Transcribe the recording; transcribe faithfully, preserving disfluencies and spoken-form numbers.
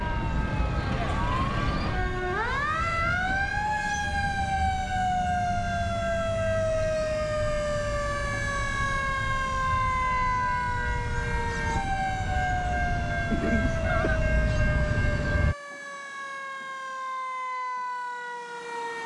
(no speech)